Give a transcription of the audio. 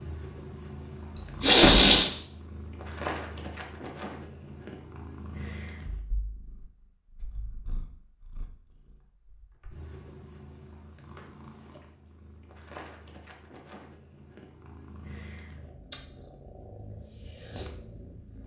(no speech)